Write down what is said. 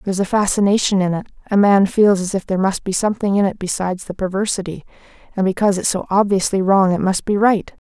There's a fascination in it. A man feels as if there must be something in it besides the perversity, and because it's so obviously wrong, it must be right.